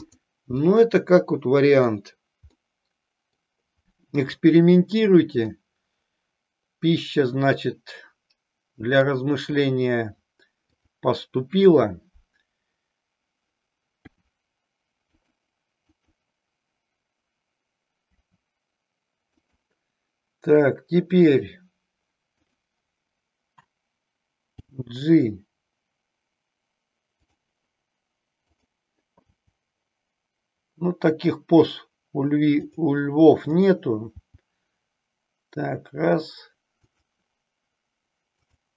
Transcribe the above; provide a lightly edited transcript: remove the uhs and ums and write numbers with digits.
Но это как вот вариант. Экспериментируйте. Пища, значит, для размышления поступила. Так, теперь G. Ну, таких поз у львов нету. Так, раз.